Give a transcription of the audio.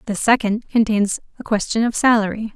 The second contains a question of salary.